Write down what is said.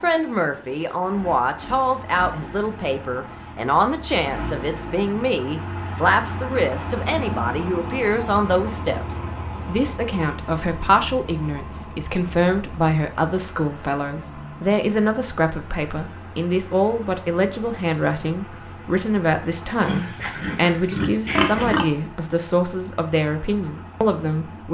Friend Murphy, on watch, hauls out his little paper, and on the chance of its being me, slaps the wrist of anybody who appears on those steps. This account of her partial ignorance is confirmed by her other schoolfellows. There is another scrap of paper, in this all but illegible handwriting, written about this time, and which gives some idea of the sources of their opinions. All of them